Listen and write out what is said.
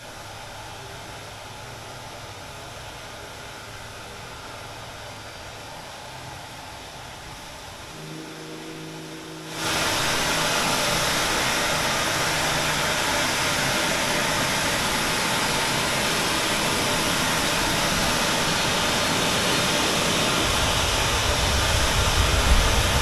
(no speech)